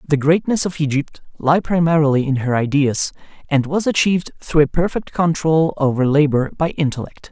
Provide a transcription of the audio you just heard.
The greatness of Egypt lay primarily in her ideas and was achieved through a perfect control over labor by intellect.